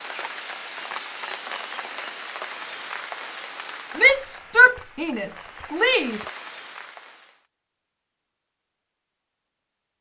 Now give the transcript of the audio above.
Mr. Penis, please